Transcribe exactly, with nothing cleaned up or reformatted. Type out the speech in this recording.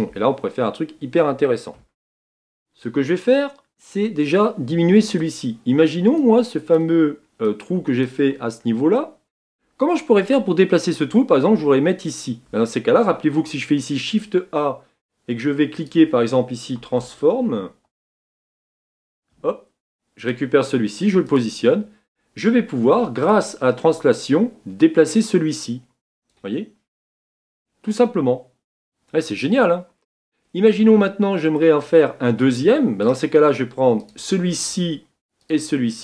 Et là, on pourrait faire un truc hyper intéressant. Ce que je vais faire, c'est déjà diminuer celui-ci. Imaginons, moi, ce fameux euh, trou que j'ai fait à ce niveau-là. Comment je pourrais faire pour déplacer ce trou? Par exemple, je voudrais le mettre ici. Ben, dans ces cas-là, rappelez-vous que si je fais ici Shift A et que je vais cliquer, par exemple, ici Transform, hop, je récupère celui-ci, je le positionne. Je vais pouvoir, grâce à la translation, déplacer celui-ci. Vous voyez? Tout simplement. Ouais, c'est génial, hein? Imaginons maintenant, j'aimerais en faire un deuxième. Ben, dans ces cas-là, je vais prendre celui-ci et celui-ci.